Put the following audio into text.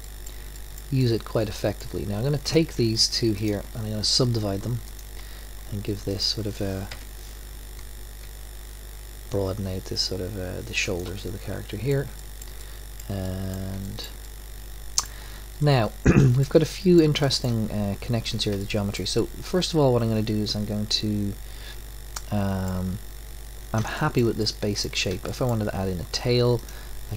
use it quite effectively. Now I'm going to take these two here and I'm going to subdivide them and give this sort of a broaden out this sort of the shoulders of the character here. And now we've got a few interesting connections here to the geometry. So first of all, what I'm going to do is I'm going to I'm happy with this basic shape. If I wanted to add in a tail, I